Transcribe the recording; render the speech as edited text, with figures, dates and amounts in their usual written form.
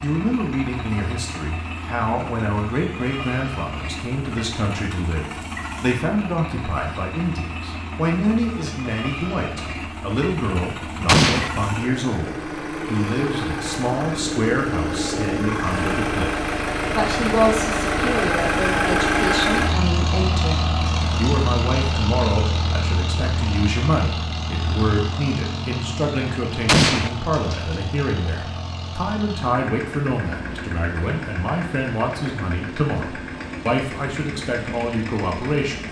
You remember reading in your history how, when our great-great-grandfathers came to this country to live, they found it occupied by Indians. Why, Nanny is Nanny Dwight, a little girl not yet 5 years old, who lives in a small square house standing under the cliff. But she was superior in education and intellect. If you were my wife tomorrow, I should expect to use your money, if were needed, in struggling to obtain a seat in Parliament and a hearing there. Time and tide wait for no man, Mr. Magdalen, and my friend wants his money tomorrow. Wife, I should expect all your cooperation.